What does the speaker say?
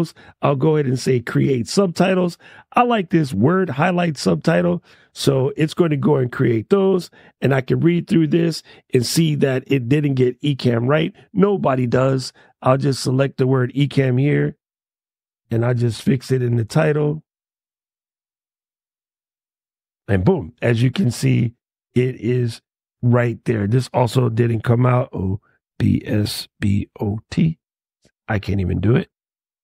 I'll go ahead and say create subtitles. I like this word highlight subtitle, so it's going to go and create those, and I can read through this and see that it didn't get Ecamm right. Nobody does. I'll just select the word Ecamm here, and I just fix it in the title. And boom, as you can see, it is right there. This also didn't come out. OBSBOT. I can't even do it.